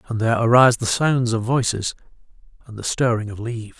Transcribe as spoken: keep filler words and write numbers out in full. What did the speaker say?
and there arise the sounds of voices, and the stirring of leaves.